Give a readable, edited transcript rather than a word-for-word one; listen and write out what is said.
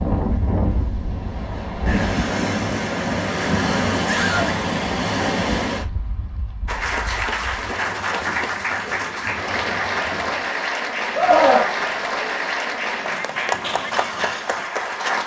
(no speech)